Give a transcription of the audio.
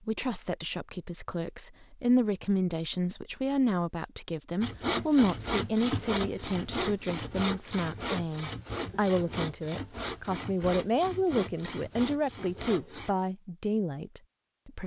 We trust that the shopkeepers' clerks, in the recommendations which we are now about to give them, will not see any silly attempt to address them with smart slang. I will look into it. Cost me what it may, I will look into it, and directly too, by daylight.